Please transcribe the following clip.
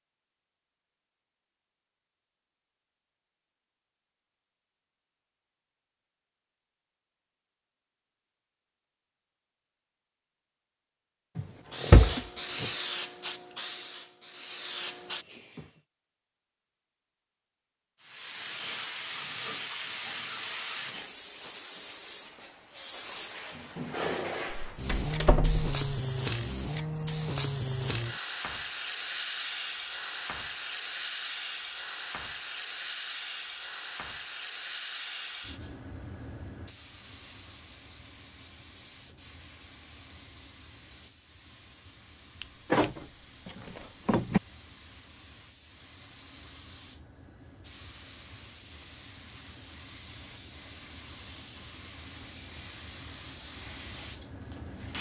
(no speech)